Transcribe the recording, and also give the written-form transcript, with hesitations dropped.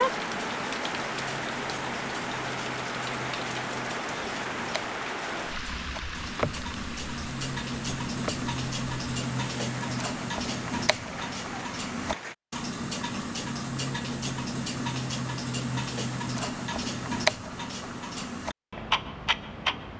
(no speech)